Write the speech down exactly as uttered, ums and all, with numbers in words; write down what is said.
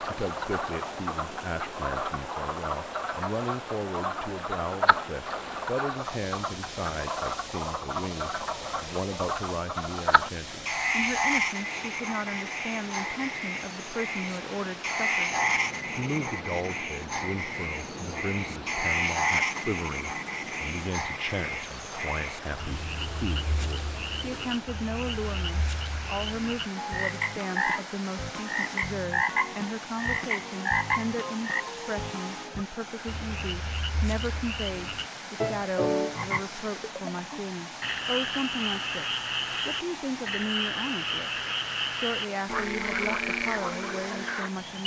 until quickly at Stephen's ash-planting farewell, and running forward to a brow of the cliff, fluttered his hands at his sides like fins or wings of one about to rise in the air enchanted. In her innocence she could not understand the intention of the person who had ordered supper. He moved the doll's head to and fro, and the brims of his Panama hat quivering, and began to chant of the quiet, happy, foolish bliss. She attempted no allurement. All her movements wore the stamp of the most decent reserve, and her conversation, tender in its expression and perfectly easy, never conveyed the shadow of a reproach for Martini. "Oh, something like this. What do you think of the New Year on it, Bliss? Shortly after you had left the parlour where you so much admired